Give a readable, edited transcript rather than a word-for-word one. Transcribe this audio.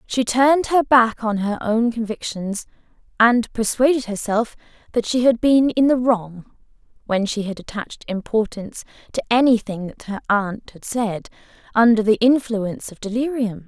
She turned her back on her own convictions and persuaded herself that she had been in the wrong when she had attached importance to anything that her aunt had said under the influence of delirium.